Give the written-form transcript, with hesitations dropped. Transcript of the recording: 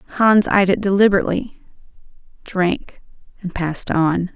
Hans eyed it deliberately, drank, and passed on.